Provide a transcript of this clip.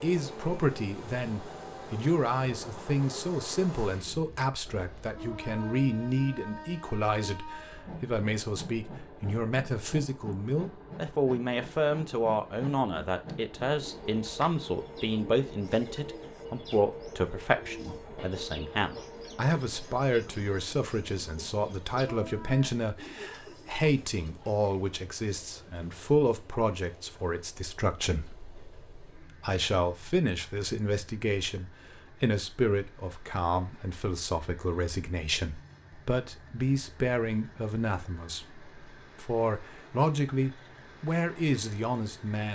is property, then in your eyes a thing so simple and so abstract that you can re-knead and equalize it, if I may so speak, in your metaphysical mill? Therefore we may affirm to our own honour that it has in some sort been both invented and brought to perfection by the same hand. I have aspired to your suffrages and sought the title of your pensioner, hating all which exists and full of projects for its destruction. I shall finish this investigation in a spirit of calm and philosophical resignation. But be sparing of anathemas. For, logically, where is the honest man